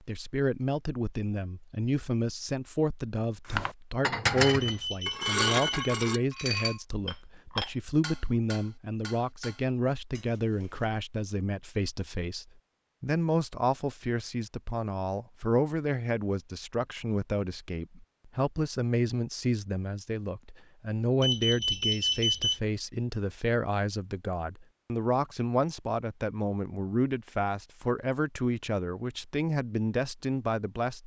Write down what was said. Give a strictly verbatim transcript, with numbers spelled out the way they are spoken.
Their spirit melted within them, and Euphemus sent forth the dove to dart forward in flight, and they all together raised their heads to look. But she flew between them, and the rocks again rushed together and crashed as they met face to face. Then most awful fear seized upon all, for over their head was destruction without escape. Helpless amazement seized them as they looked, and no one dared to gaze face to face into the fair eyes of the god. And the rocks in one spot at that moment were rooted fast for ever to each other, which thing had been destined by the blessed